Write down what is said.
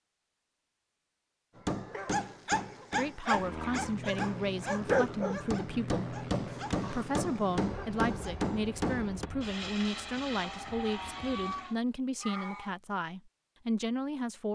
Great power of concentrating rays and reflecting them through the pupil. Professor Bohn at Leipzig made experiments proving that when the external light is wholly excluded, none can be seen in the cat's eye, and generally has 4